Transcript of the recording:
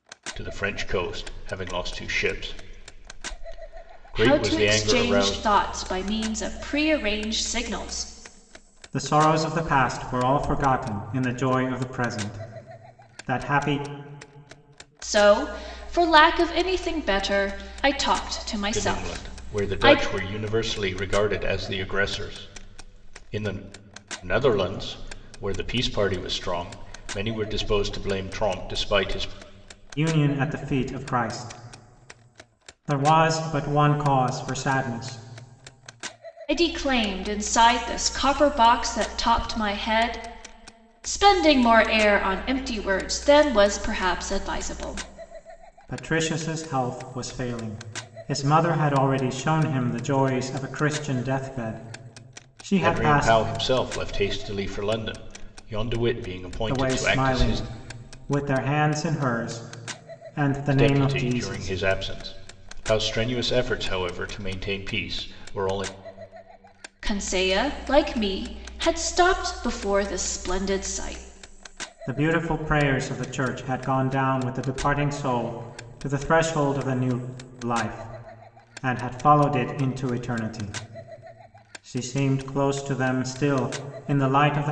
to the French coast, having lost 2 ships. Great was the anger aroused. How to exchange thoughts by means of pre-arranged signals. The sorrows of the past were all forgotten in the joy of the present. That happy... So, for lack of anything better, I talked to myself. In England, where the Dutch were universally regarded as the aggressors. In the Netherlands, where the peace party was strong, many were disposed to blame Tromp despite his union at the feet of Christ. There was but one cause for sadness. I declaimed inside this copper box that topped my head, spending more air on empty words than was perhaps advisable. Patricius's health was failing. His mother had already shown him the joys of a Christian deathbed. She had passed... Howe himself left hastily for London, Jan de Witt being appointed to act as his... with their hands in hers, and the name of Jesus during his absence. Howe's strenuous efforts, however, to maintain peace were only... Conseil, like me, had stopped before this splendid sight. The beautiful prayers of the church had gone down with the departing soul to the threshold of the new life, and had followed it into eternity. She seemed close to them still in the light of the